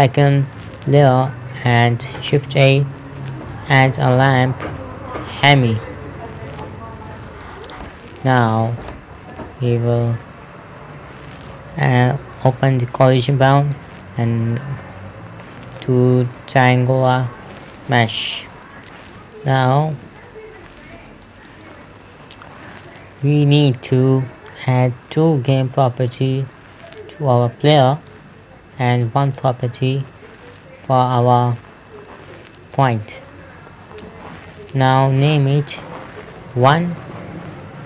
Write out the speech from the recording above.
icon layer and Shift A, add a lamp Hemi. Now we will open the collision bound and to triangular mesh. Now we need to add 2 game property to our player and 1 property for our point. Now name it 1